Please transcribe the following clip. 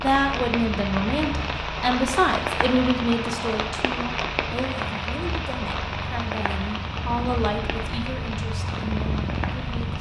that wouldn't have been romantic. And besides, it would have made the story too long. If you really began it, and then all alike with eager interest in more.